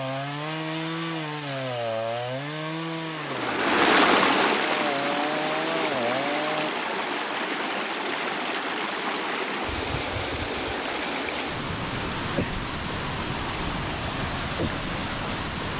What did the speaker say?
(no speech)